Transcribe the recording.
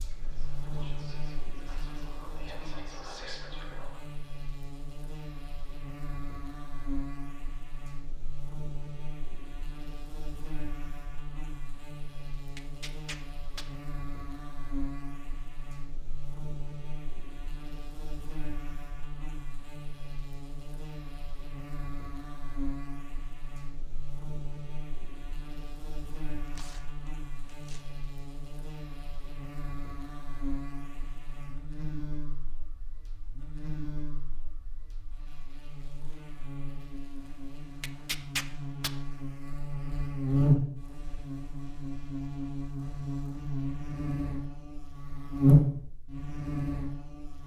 (no speech)